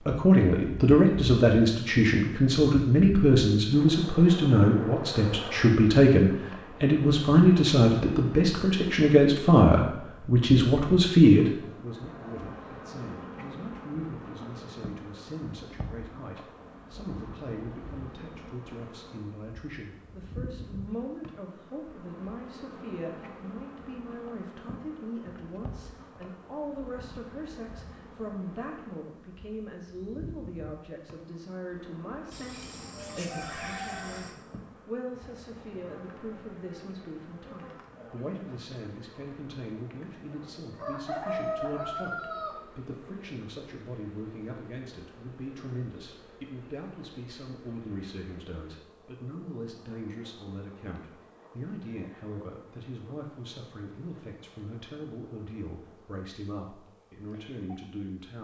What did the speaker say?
Accordingly, the directors of that institution consulted many persons who were supposed to know what steps should be taken, and it was finally decided that the best protection against fire, which is what was feared, was not water but sand. As much movement was necessary to ascend such a great height, some of the clay would become attached to its rocks in by attrition. The first moment of hope that my Sophia might be my wife taunted me at once, and all the rest of her sex from that moment became as little the objects of desire to my sense as the passion to my heart. Well, says Sophia, the proof of this must be from time. The weight of the sand this can contain would not in itself be sufficient to obstruct, but the friction of such a body working up against it would be tremendous. It would doubtless be some ordinary circumstance, but none the less dangerous on that account. The idea, however, that his wife was suffering ill effects from her terrible ordeal braced him up in returning to Doom Tower.